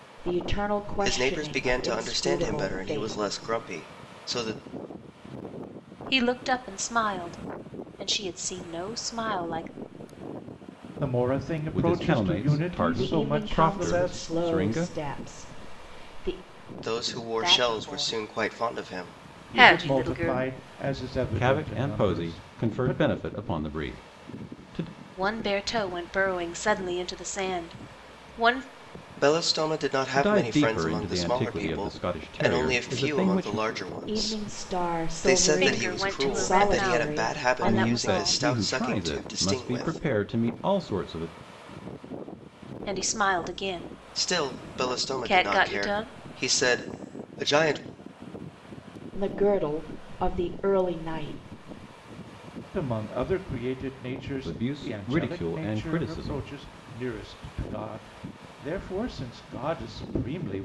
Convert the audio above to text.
The eternal question. His neighbors began to understand him better, and he was less grumpy, so that... He looked up and smiled, and she had seen no smile like... The more a thing approaches to unity, so much process slow steps. Those who wore shells were soon quite fond of him. Howdy, little girl. Kavik and Posey conferred benefit upon the breed. One bare toe went burrowing suddenly into the sand. Belostoma did not have many friends among the smaller people, and only a few among the larger ones. They said that he was cruel, and that he had a bad habit of using his stout sucking tube to sting with. Must be prepared to meet all sorts of it. And he smiled again. Still, Belostoma did not care. He said, "A giant..." The girdle of the early night. Among other created natures, abuse, ridicule, and criticism approaches nearest to God. Therefore, since God is supremely